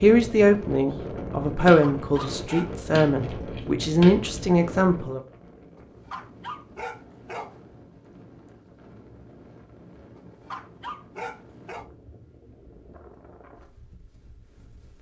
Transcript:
Here is the opening of a poem called A Street Sermon, which is an interesting example of